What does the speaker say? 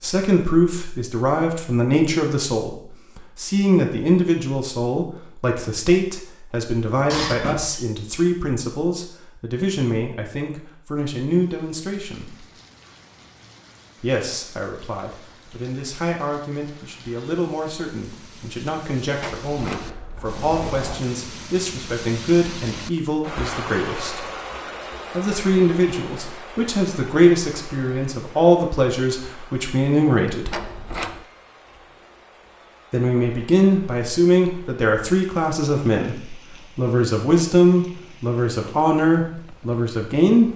The second proof is derived from the nature of the soul, seeing that the individual soul, like the state, has been divided by us into 3 principles. The division may, I think, furnish a new demonstration. Yes, I replied, but in this high argument you should be a little more certain, and should not conjecture only, for of all questions, this respecting good and evil is the greatest. Of the 3 individuals, which has the greatest experience of all the pleasures which we enumerated? Then we may begin by assuming that there are 3 classes of men: lovers of wisdom, lovers of honour, lovers of gain.